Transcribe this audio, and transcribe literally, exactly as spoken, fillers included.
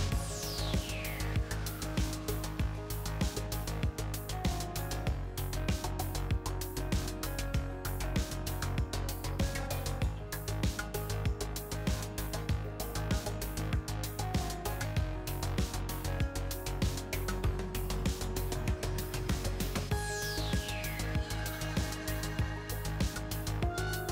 (no speech)